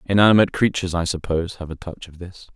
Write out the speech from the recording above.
Inanimate creatures, I suppose, have a touch of this.